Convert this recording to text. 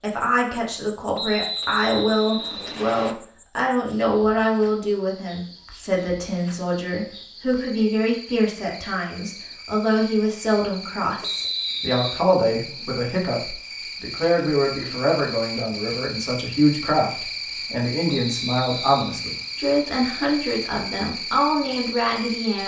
If I catch the culprit, I don't know what I will do with him," said the tin soldier, who could be very fierce at times, although he was seldom cross. The alcalde, with a hiccup, declared we would be forever going down the river in such a huge craft, and the Indian smiled ominously. "Hundreds and hundreds of them, all named Raggedy Ann.